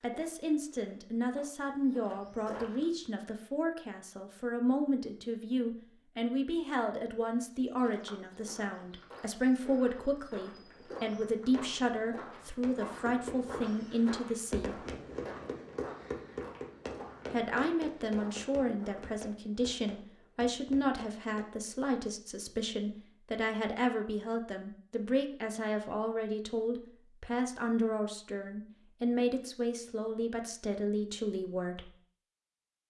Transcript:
At this instant, another sudden yaw brought the region of the forecastle for a moment into view, and we beheld at once the origin of the sound. I sprang forward quickly, and with a deep shudder threw the frightful thing into the sea. Had I met them on shore in their present condition, I should not have had the slightest suspicion that I had ever beheld them. The brig, as I have already told, passed under our stern, and made its way slowly but steadily to leeward.